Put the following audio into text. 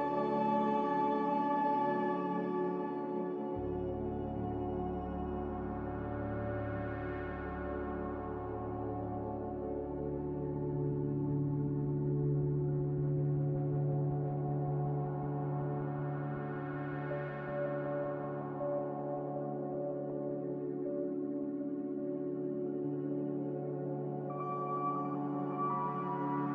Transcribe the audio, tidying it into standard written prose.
(no speech)